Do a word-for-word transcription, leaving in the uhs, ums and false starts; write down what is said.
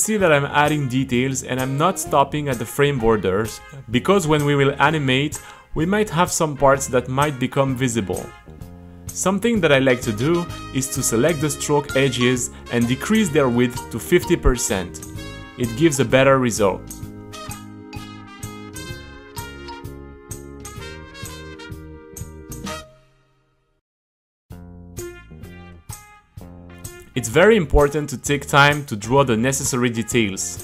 See that I'm adding details and I'm not stopping at the frame borders, because when we will animate, we might have some parts that might become visible. Something that I like to do is to select the stroke edges and decrease their width to fifty percent. It gives a better result. It's very important to take time to draw the necessary details.